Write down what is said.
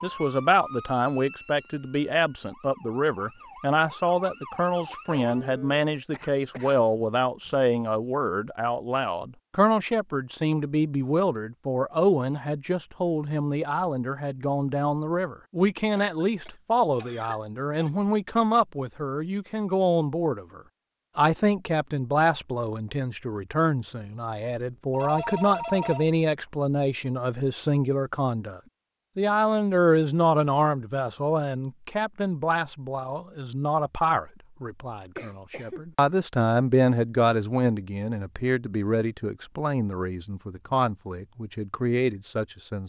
This was about the time we expected to be absent up the river, and I saw that the Colonel's friend had managed the case well without saying a word out loud. Colonel Shepard seemed to be bewildered, for Owen had just told him the islander had gone down the river. "We can at least follow the islander, and when we come up with her you can go on board of her." "I think Captain Blastblow intends to return soon," I added, for I could not think of any explanation of his singular conduct. "The islander is not an armed vessel, and Captain Blastblow is not a pirate," replied Colonel Shepard. By this time Ben had got his wind again, and appeared to be ready to explain the reason for the conflict which had created such a sensation.